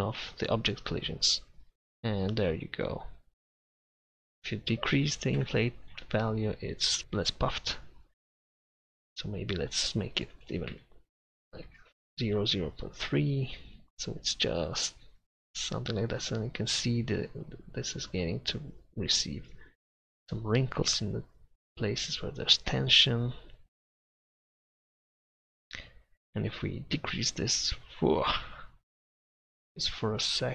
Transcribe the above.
of the object collisions. And there you go. If you decrease the inflate value, it's less puffed. So maybe let's make it even like 0.3, so it's just something like that. So you can see that this is getting to receive some wrinkles in the places where there's tension. And if we decrease this, just for a sec,